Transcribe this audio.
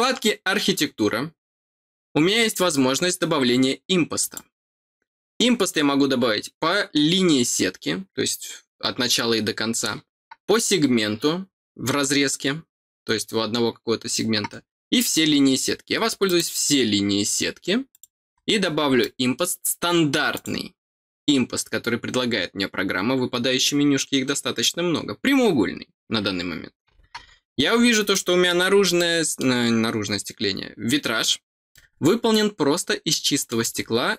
вкладке «Архитектура» у меня есть возможность добавления импоста. Импост я могу добавить по линии сетки, то есть от начала и до конца, по сегменту в разрезке, то есть у одного какого-то сегмента, и все линии сетки. Я воспользуюсь все линии сетки и добавлю импост стандартный. Импост, который предлагает мне программа, выпадающие менюшки, их достаточно много. Прямоугольный на данный момент. Я увижу то, что у меня наружное остекление, витраж, выполнен просто из чистого стекла